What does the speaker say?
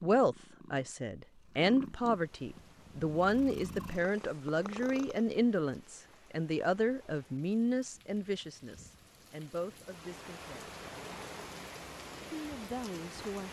Wealth, I said, and poverty. The one is the parent of luxury and indolence, and the other of meanness and viciousness, and both of discontent. He of those who are